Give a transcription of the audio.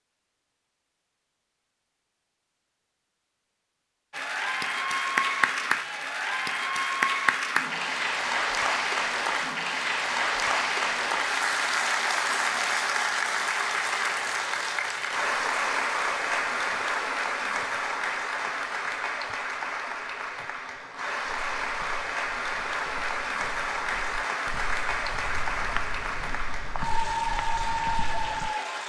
(no speech)